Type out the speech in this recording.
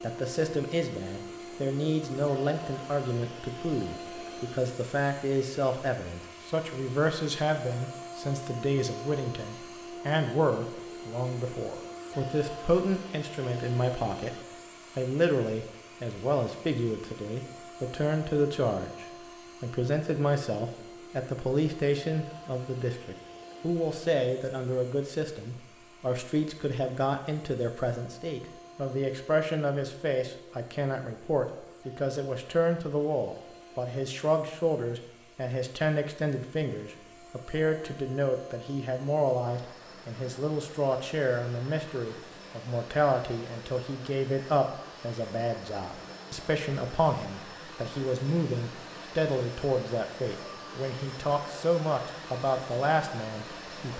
that the system is bad, there needs no lengthened argument to prove, because the fact is self-evident. Such reverses have been since the days of Whittington, and were long before. With this potent instrument in my pocket, I literally, as well as figuratively, returned to the charge, and presented myself at the police station of the district. Who will say that under a good system, our streets could have got into their present state? Of the expression of his face I cannot report, because it was turned to the wall, but his shrugged shoulders and his 10 extended fingers appeared to denote that he had moralized in his little straw chair on the mystery of mortality until he gave it up as a bad job. Suspicion upon him that he was moving steadily towards that fate. When he talked so much about the last man, he